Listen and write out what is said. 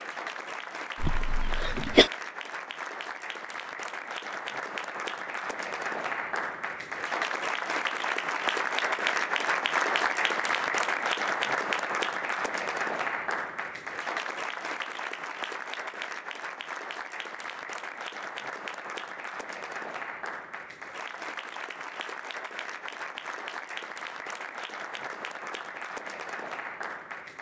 (no speech)